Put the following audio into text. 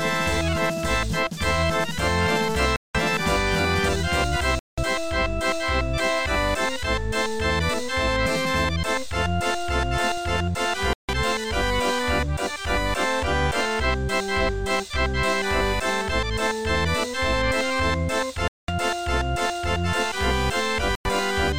(no speech)